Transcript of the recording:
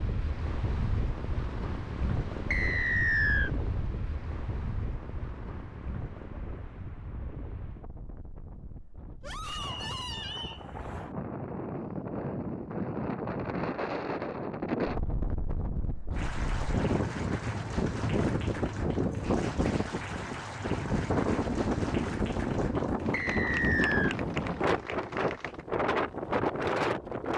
(no speech)